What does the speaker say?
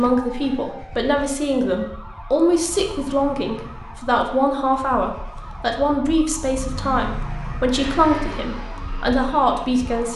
among the people, but never seeing them, almost sick with longing for that 1/2 hour, that one brief space of time, when she clung to him, and her heart beat against